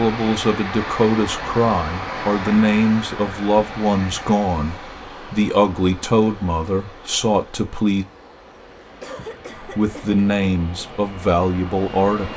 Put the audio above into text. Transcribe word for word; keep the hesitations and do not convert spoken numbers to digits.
syllables of a Dakota's cry are the names of loved ones gone, the ugly toad mother sought to plead with the names of valuable articles.